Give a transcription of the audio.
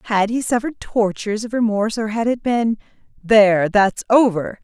Had he suffered tortures of remorse, or had it been, "There, that's over,